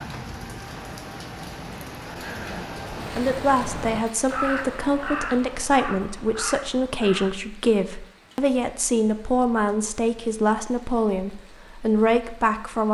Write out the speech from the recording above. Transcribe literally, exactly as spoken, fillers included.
And at last they had something of the comfort and excitement which such an occasion should give. Never yet seen a poor man stake his last Napoleon, and rake back from